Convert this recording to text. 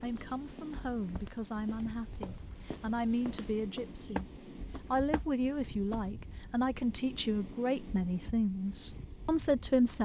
I'm come from home because I'm unhappy, and I mean to be a gypsy. I'll live with you if you like, and I can teach you a great many things." Tom said to himself,